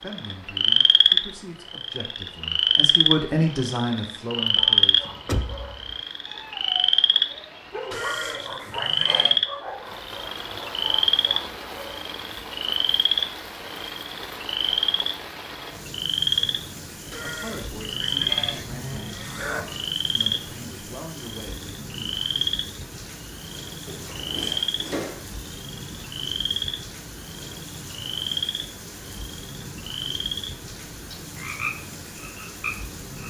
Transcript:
feminine beauty, he proceeds objectively, as he would any design of flowing curves.